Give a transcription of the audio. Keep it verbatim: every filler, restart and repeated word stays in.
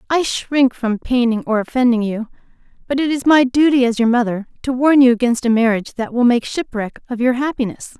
I shrink from paining or offending you, but it is my duty as your mother to warn you against a marriage that will make shipwreck of your happiness.